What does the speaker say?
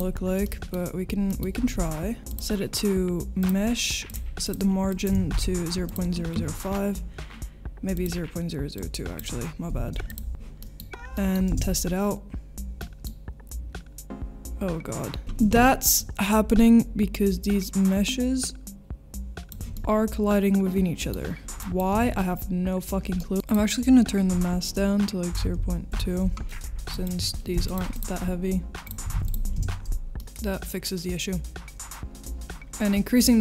look like, but we can try. Set it to mesh, set the margin to 0.005, maybe 0.002 actually, my bad. And test it out. Oh god. That's happening because these meshes are colliding within each other. Why? I have no fucking clue. I'm actually gonna turn the mass down to like 0.2 since these aren't that heavy. That fixes the issue. And increasing